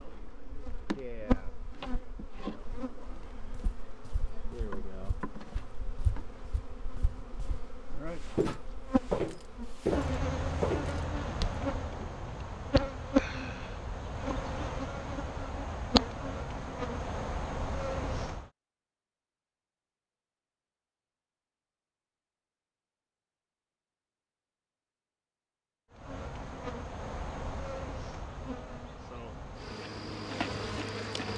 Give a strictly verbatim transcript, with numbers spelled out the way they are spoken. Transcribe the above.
Yeah. There we go. All right.